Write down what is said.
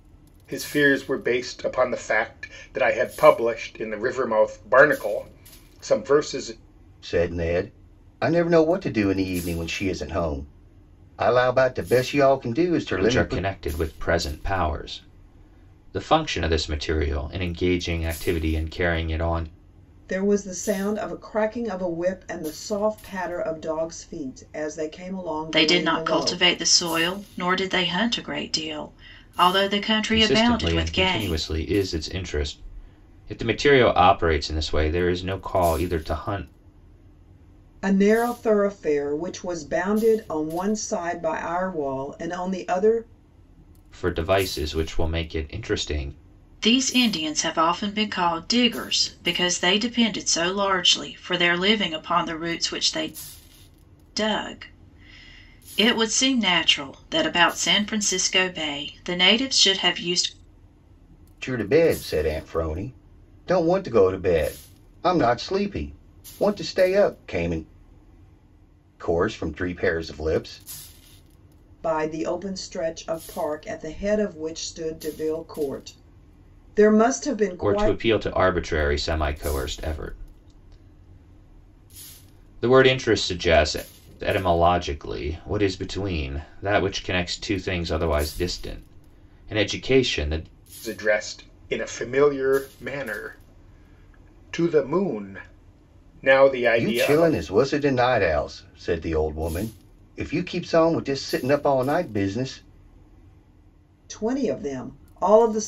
His fears were based upon the fact that I had published in the Rivermouth Barnacle some verses, said Ned. I never know what to do in the evening when she isn't home. I allow about the best y'all can do is to limit... Which are connected with present powers. The function of this material in engaging activity and carrying it on. There was the sound of a cracking of a whip and the soft patter of dogs' feet as they came along. They did not cultivate the soil, nor did they hunt a great deal, although the country abounded with game. Continuously is its interest. If the material operates in this way, there is no call either to hunt. A narrow thoroughfare which was bounded on one side by our wall and on the other for devices which will make it interesting. These Indians have often been called diggers because they depended so largely for their living upon the roots which they dug. It would seem natural that about San Francisco Bay the natives should have used... You're to bed, said Aunt Phroney. Don't want to go to bed. I'm not sleepy. Want to stay up, came in chorus from 3 pairs of lips. By the open stretch of park at the head of which stood DeVille Court. There must have been quite... Or to appeal to arbitrary, semi-coerced effort. The word interest suggests, etymologically, what is between, that which connects two things otherwise distant. An education that is addressed in a familiar manner. To the moon. Now the idea... You chillin' is wusser than night owls, said the old woman. If you keeps on with this sitting up all night business... 20 of them, all of the